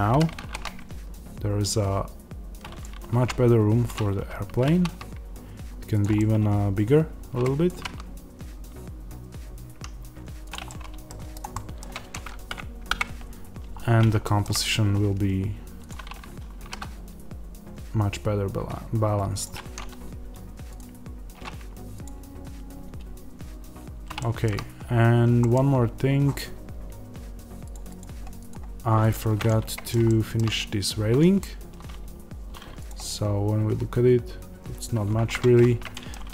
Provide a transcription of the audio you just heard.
Now there is a much better room for the airplane. It can be even bigger a little bit. And the composition will be much better balanced. Okay, and one more thing. I forgot to finish this railing. So when we look at it, it's not much really.